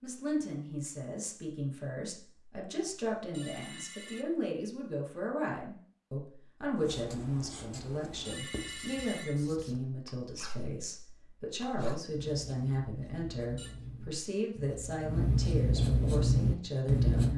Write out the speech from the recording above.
"Miss Linton," he says, speaking first, "I've just dropped in to ask if the young ladies would go for a ride." On which Edmund point election may have been looking in Matilda's face, but Charles, who just then happened to enter, perceived that silent tears were coursing each other down